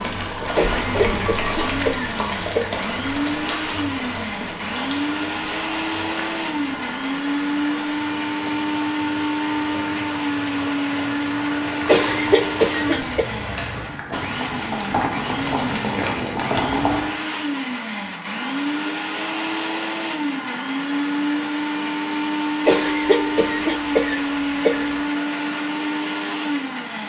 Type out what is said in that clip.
(no speech)